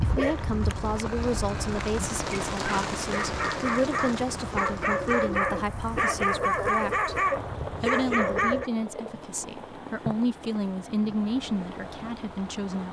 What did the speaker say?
If we had come to plausible results on the basis of these hypotheses, we would have been justified in concluding that the hypotheses were correct. Evidently believed in its efficacy. Her only feeling was indignation that her cat had been chosen out